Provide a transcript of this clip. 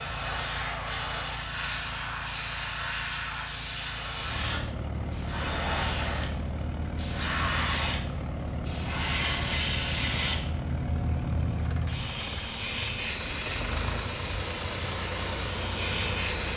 (no speech)